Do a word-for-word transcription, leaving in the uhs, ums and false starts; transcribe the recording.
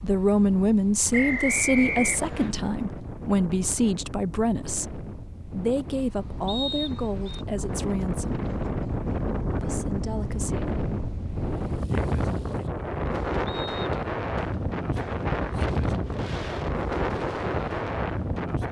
The Roman women saved the city a second time when besieged by Brennus. They gave up all their gold as its ransom. This indelicacy.